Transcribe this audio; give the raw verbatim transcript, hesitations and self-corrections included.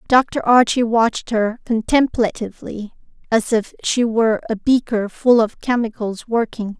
Doctor Archie watched her contemplatively, as if she were a beaker full of chemicals working.